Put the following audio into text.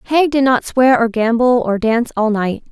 Haig did not swear or gamble or dance all night.